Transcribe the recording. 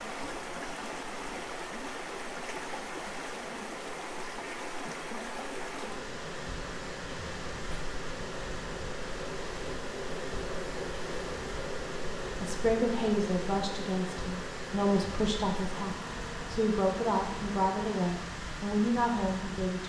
A sprig of hazel brushed against him and almost pushed off his hat, so he broke it off and brought it away, and when he got home he gave it to